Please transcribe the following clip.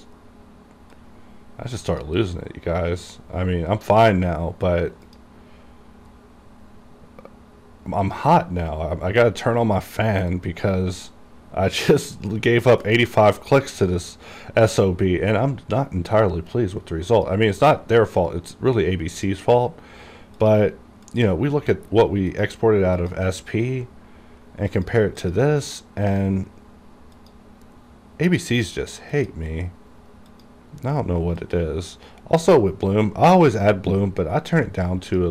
I should start losing it, you guys. I mean, I'm fine now, but I'm hot now. I gotta turn on my fan because I just gave up 85 clicks to this SOB, and I'm not entirely pleased with the result. I mean, it's not their fault. It's really ABC's fault. But, you know, we look at what we exported out of SP and compare it to this, and ABC's just hate me. I don't know what it is. Also with Bloom, I always add Bloom, but I turn it down to